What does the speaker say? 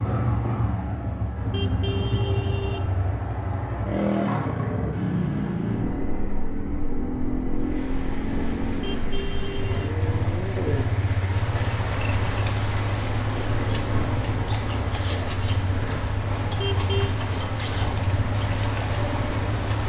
(no speech)